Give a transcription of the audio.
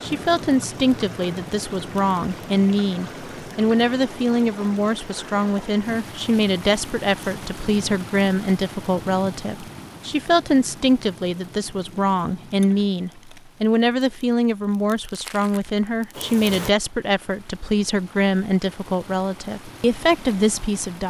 She felt instinctively that this was wrong and mean, and whenever the feeling of remorse was strong within her, she made a desperate effort to please her grim and difficult relative. She felt instinctively that this was wrong and mean, and whenever the feeling of remorse was strong within her, she made a desperate effort to please her grim and difficult relative. The effect of this piece of dialogue